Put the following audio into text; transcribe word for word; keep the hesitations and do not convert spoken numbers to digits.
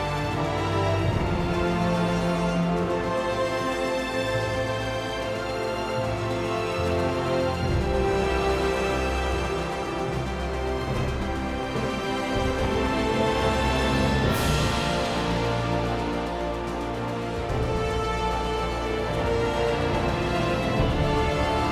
(no speech)